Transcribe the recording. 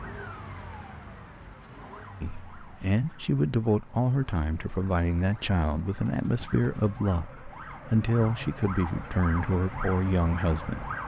And she would devote all her time to providing that child with an atmosphere of love until she could be returned to her poor young husband.